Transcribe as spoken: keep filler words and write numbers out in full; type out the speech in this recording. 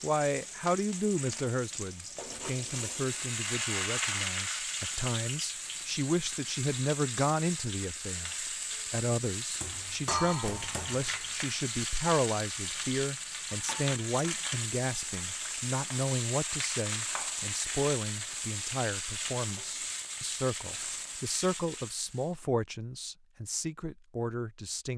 Why, how do you do, Mister Hurstwoods? Came from the first individual recognized. At times, she wished that she had never gone into the affair. At others, she trembled lest she should be paralyzed with fear and stand white and gasping, not knowing what to say and spoiling the entire performance. The circle. The circle of small fortunes and secret order distinct